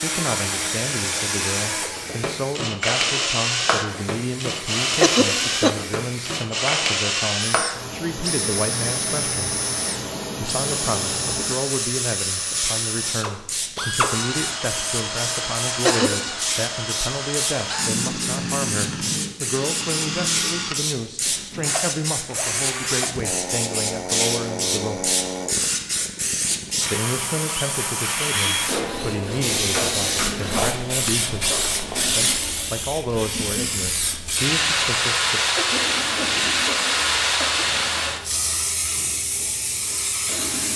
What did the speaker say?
You cannot understand the use of the word, consult in the bastard tongue that is the medium of communication between the Germans and the blacks of their colony. She repeated the white man's question. He signed a promise that the girl would be in evidence upon the return, and took immediate steps to impress upon his warriors that, under penalty of death, they must not harm her. The girl, clinging desperately to the noose, strained every muscle to hold the great weight dangling at the lower end of the rope. The Englishman attempted to dissuade him, but immediately resulted in threatening and abusing. And, like all those who are ignorant, he was suspicious